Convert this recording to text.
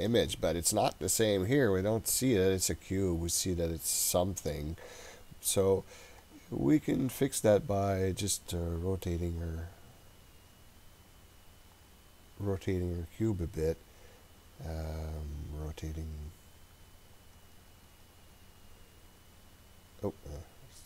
image, but it's not the same here. We don't see that it's a cube. We see that it's something. So we can fix that by just rotating our cube a bit. Rotating. Oh,